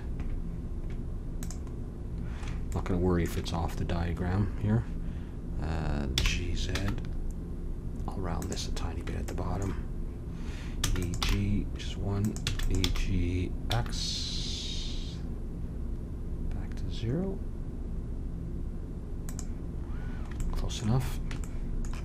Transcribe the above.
Not going to worry if it's off the diagram here. GZ. I'll round this a tiny bit at the bottom. EG, just 1, EGX, back to 0. Close enough.